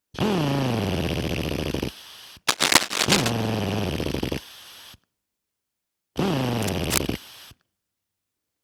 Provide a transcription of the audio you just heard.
(no speech)